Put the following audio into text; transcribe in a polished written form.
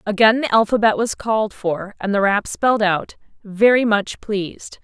Again the alphabet was called for, and the rap spelled out, "Very much pleased."